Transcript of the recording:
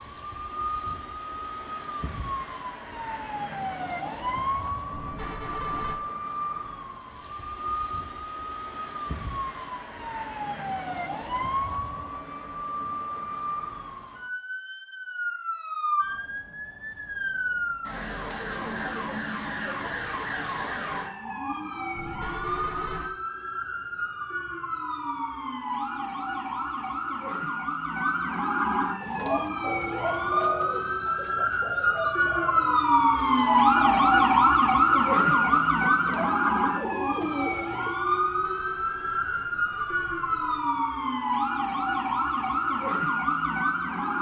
(no speech)